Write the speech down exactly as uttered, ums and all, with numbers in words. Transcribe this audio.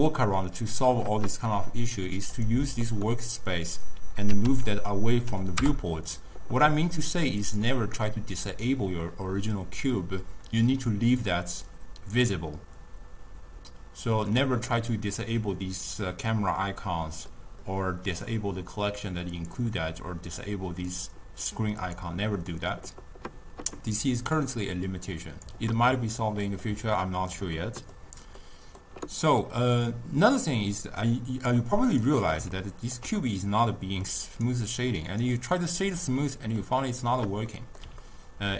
workaround to solve all this kind of issue is to use this workspace and move that away from the viewport. What I mean to say is never try to disable your original cube. You need to leave that visible. So never try to disable these uh, camera icons, or disable the collection that include that, or disable these screen icon. Never do that. This is currently a limitation. It might be solved in the future, I'm not sure yet. So uh, another thing is uh, you, uh, you probably realize that this cube is not being smooth shading, and you try to shade smooth and you find it's not working. Uh,